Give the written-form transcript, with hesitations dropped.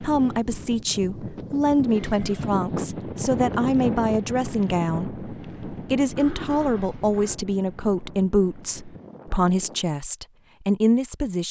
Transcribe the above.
Come, I beseech you, lend me 20 francs, so that I may buy a dressing gown. It is intolerable always to be in a coat and boots." Upon his chest, and in this position,